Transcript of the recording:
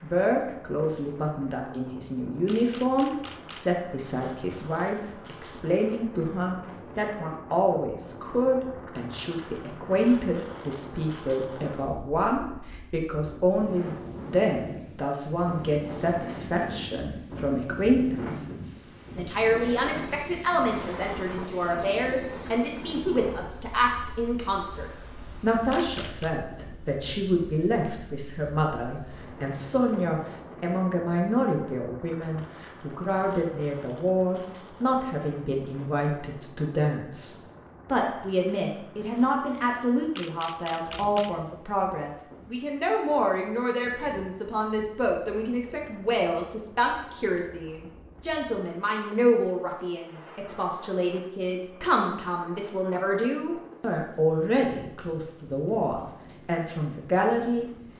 Burke, closely buttoned up in his new uniform, sat beside his wife, explaining to her that one always could and should be acquainted with people above one, because only then does one get satisfaction from acquaintances. An entirely unexpected element has entered into our affairs, and it behoveth us to act in concert. Natasha felt that she would be left with her mother, and Sonia, among a minority of women who crowded near the wall, not having been invited to dance. But, we admit, it had not been absolutely hostile to all forms of progress. We can no more ignore their presence upon this boat than we can expect whales to spout kerosene. Gentlemen, my noble ruffians, expostulated Kidd. Come, this will never do. They were already close to the wall, and from the gallery